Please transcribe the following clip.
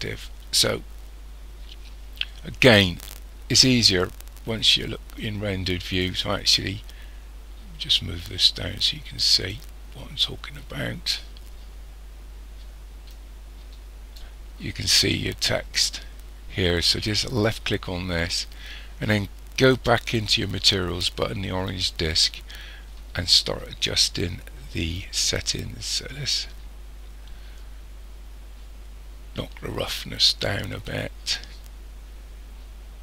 perspective. So again, it's easier once you look in rendered view to actually just move this down so you can see what I'm talking about. You can see your text here, so just left click on this and then go back into your materials button, the orange disc, and start adjusting the settings. So let's knock the roughness down a bit.